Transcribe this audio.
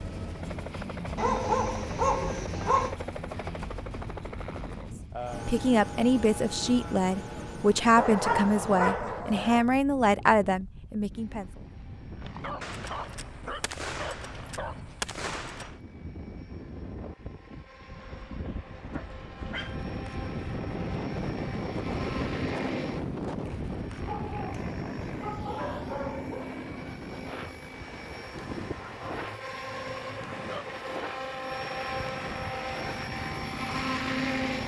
Picking up any bits of sheet lead which happened to come his way and hammering the lead out of them and making pencils.